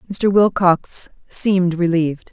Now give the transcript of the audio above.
Mr. Wilcox seemed relieved.